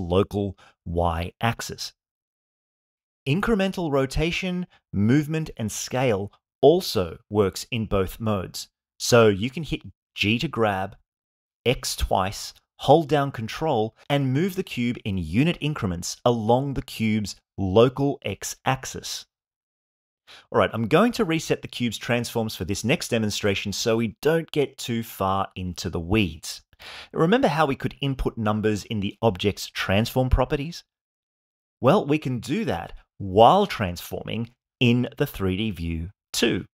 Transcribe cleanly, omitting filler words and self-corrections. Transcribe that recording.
local y-axis. Incremental rotation, movement, and scale also works in both modes. So you can hit G to grab, X twice, hold down Control, and move the cube in unit increments along the cube's local x-axis. Alright, I'm going to reset the cube's transforms for this next demonstration so we don't get too far into the weeds. Remember how we could input numbers in the object's transform properties? Well, we can do that while transforming in the 3D view too.